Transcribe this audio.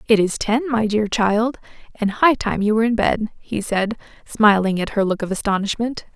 "It is 10, my dear child, and high time you were in bed," he said, smiling at her look of astonishment.